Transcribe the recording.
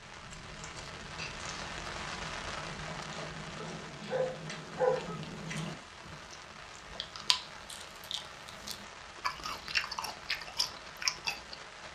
(no speech)